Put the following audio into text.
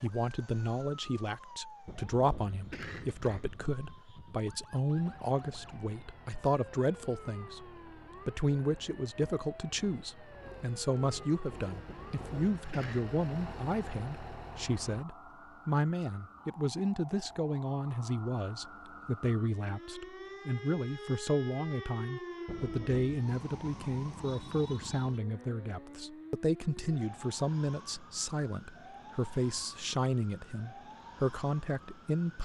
He wanted the knowledge he lacked to drop on him, if drop it could, by its own august weight. I thought of dreadful things, between which it was difficult to choose, and so must you have done. If you've had your woman, I've had, she said. My man. It was into this going on as he was that they relapsed, and really for so long a time that the day inevitably came for a further sounding of their depths. But they continued for some minutes silent, her face shining at him, her contact